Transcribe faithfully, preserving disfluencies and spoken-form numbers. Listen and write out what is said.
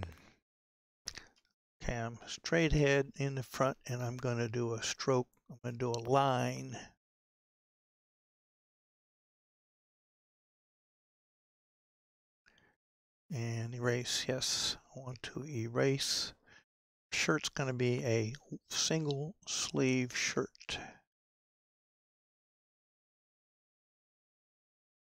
Okay, I'm straight ahead in the front, and I'm going to do a stroke. I'm going to do a line. And erase, yes, I want to erase. Shirt's going to be a single sleeve shirt.